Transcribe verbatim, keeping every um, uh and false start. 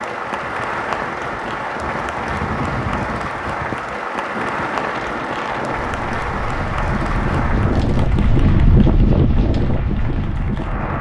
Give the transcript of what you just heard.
(no speech)